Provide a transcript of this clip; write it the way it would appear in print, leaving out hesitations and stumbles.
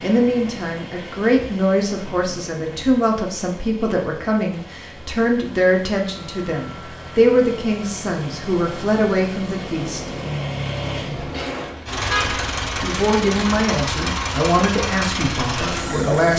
In the meantime, a great noise of horses and the tumult of some people that were coming turned their attention to them. They were the king's sons, who were fled away from the feast. Before giving my answer, I wanted to ask you, Papa, where the last